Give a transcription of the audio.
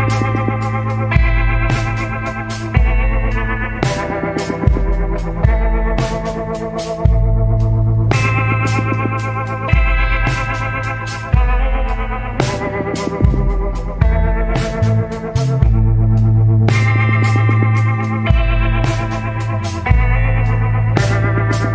(no speech)